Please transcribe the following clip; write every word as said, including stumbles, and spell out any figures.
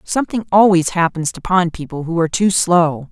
Something always happens to pond people who are too slow.